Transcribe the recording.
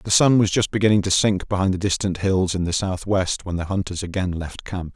The sun was just beginning to sink behind the distant hills in the southwest when the hunters again left camp.